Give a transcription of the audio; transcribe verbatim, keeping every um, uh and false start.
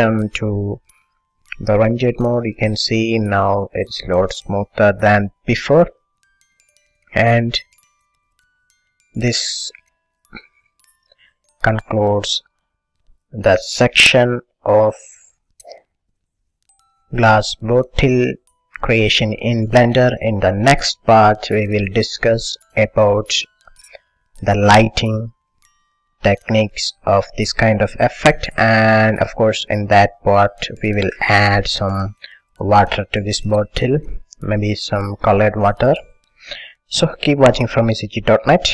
um, to the Rendered mode, you can see now it's a lot smoother than before, and this concludes the section of glass bottle creation in Blender. In the next part we will discuss about the lighting techniques of this kind of effect, and of course in that part we will add some water to this bottle, maybe some colored water. So keep watching from E C G dot net.